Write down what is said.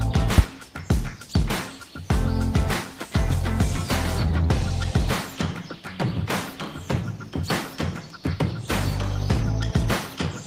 (no speech)